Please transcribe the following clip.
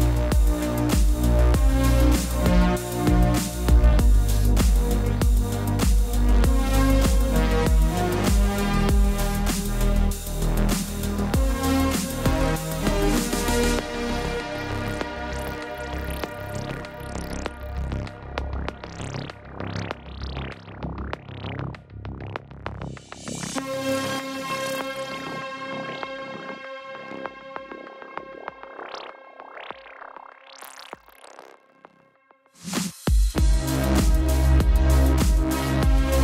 (no speech)